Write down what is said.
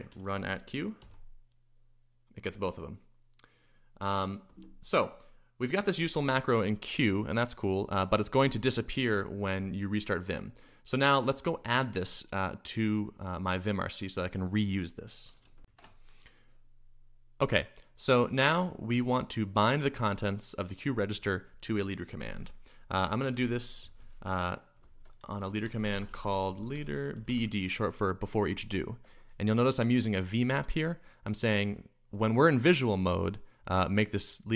run at Q. It gets both of them. So we've got this useful macro in Q, and that's cool, but it's going to disappear when you restart Vim. So now let's go add this to my vimrc so that I can reuse this. Okay, so now we want to bind the contents of the Q register to a leader command. I'm going to do this on a leader command called leader BED, short for before each do. And you'll notice I'm using a VMAP here. I'm saying when we're in visual mode, make this leader